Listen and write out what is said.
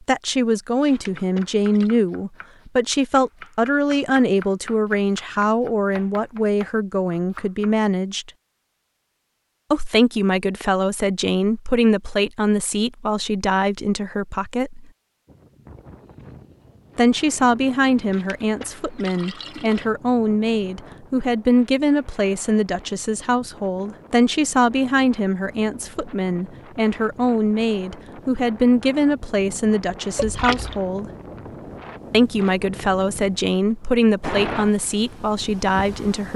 That she was going to him, Jane knew, but she felt utterly unable to arrange how or in what way her going could be managed. "Oh, thank you, my good fellow," said Jane, putting the plate on the seat while she dived into her pocket. Then she saw behind him her aunt's footman and her own maid, who had been given a place in the Duchess's household. "Thank you, my good fellow," said Jane, putting the plate on the seat while she dived into her